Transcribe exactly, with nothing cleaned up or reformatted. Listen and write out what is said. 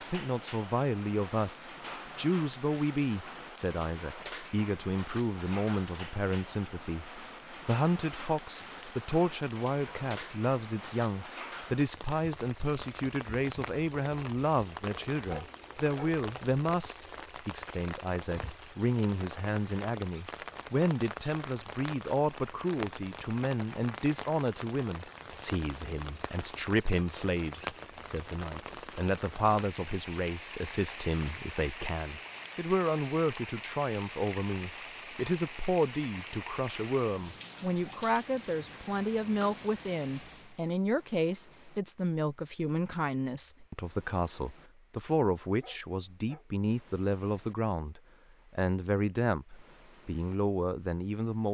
Think not so vilely of us, Jews though we be, said Isaac, eager to improve the moment of apparent sympathy. The hunted fox, the tortured wild cat, loves its young. The despised and persecuted race of Abraham love their children. Their will, their must, exclaimed Isaac, wringing his hands in agony. When did Templars breathe aught but cruelty to men and dishonor to women? Seize him and strip him, slaves, said the knight, and let the fathers of his race assist him if they can. It were unworthy to triumph over me. It is a poor deed to crush a worm. When you crack it, there's plenty of milk within, and in your case, it's the milk of human kindness. Of the castle, the floor of which was deep beneath the level of the ground, and very damp, being lower than even the most